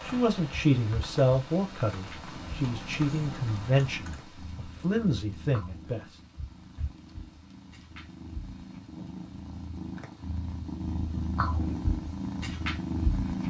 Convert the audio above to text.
She wasn't cheating herself or Cutty; she was cheating convention, a flimsy thing at best.